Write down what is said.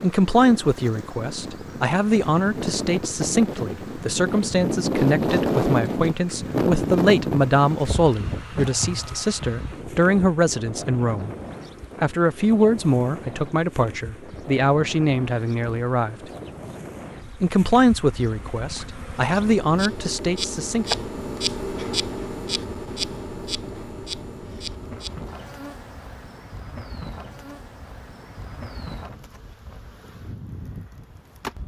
In compliance with your request, I have the honor to state succinctly the circumstances connected with my acquaintance with the late Madame Ossoli, your deceased sister, during her residence in Rome. After a few words more, I took my departure, the hour she named having nearly arrived. In compliance with your request, I have the honor to state succinctly.